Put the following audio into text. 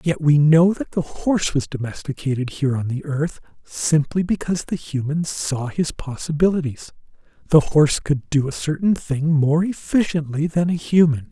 Yet we know that the horse was domesticated here on the earth simply because the humans saw his possibilities. The horse could do a certain thing more efficiently than a human.